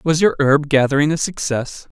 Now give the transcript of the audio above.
Was your herb gathering a success?